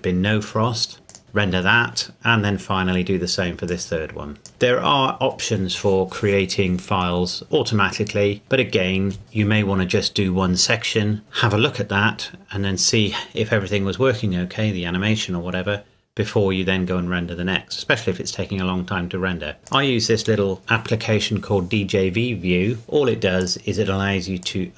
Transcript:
been no frost. Render that, and then finally do the same for this third one. There are options for creating files automatically, but again, you may want to just do one section, have a look at that, and then see if everything was working okay, the animation or whatever, before you then go and render the next, especially if it's taking a long time to render. I use this little application called DJV View. All it does is it allows you to